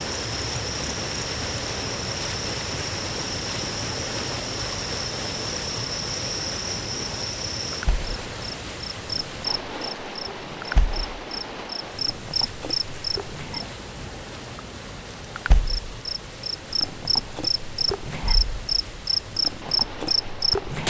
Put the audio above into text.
(no speech)